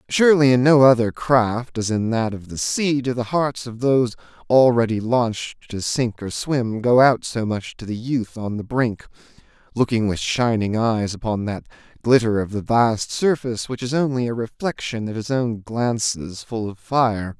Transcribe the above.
Surely in no other craft, as in that of the sea, do the hearts of those already launched to sink or swim go out so much to the youth on the brink, looking with shining eyes upon that glitter of the vast surface which is only a reflection of his own glances full of fire.